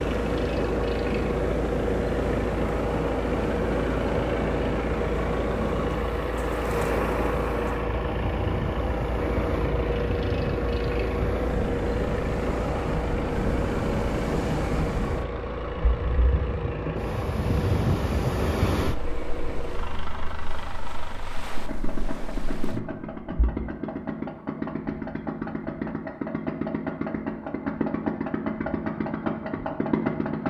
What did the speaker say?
(no speech)